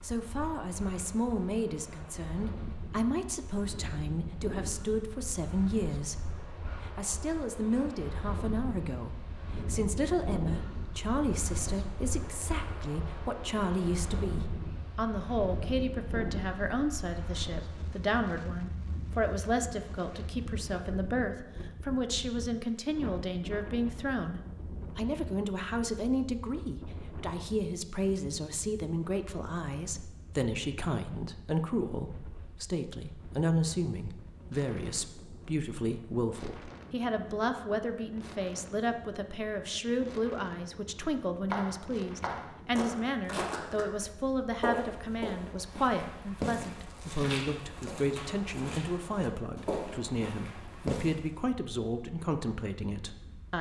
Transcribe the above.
So far as my small maid is concerned, I might suppose time to have stood for 7 years, as still as the mill did half an hour ago, since little Emma, Charlie's sister, is exactly what Charlie used to be. On the whole, Katie preferred to have her own side of the ship, the downward one, for it was less difficult to keep herself in the berth, from which she was in continual danger of being thrown. I never go into a house of any degree, but I hear his praises or see them in grateful eyes. Then is she kind and cruel, stately and unassuming, various, beautifully willful? He had a bluff, weather-beaten face lit up with a pair of shrewd blue eyes which twinkled when he was pleased, and his manner, though it was full of the habit of command, was quiet and pleasant. The pony looked with great attention into a fire plug that was near him, and appeared to be quite absorbed in contemplating it.